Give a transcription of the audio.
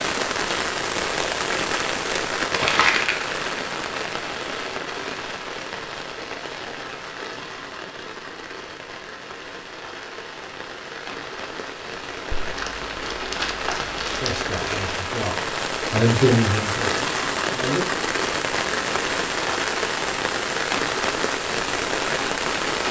I didn't see anything.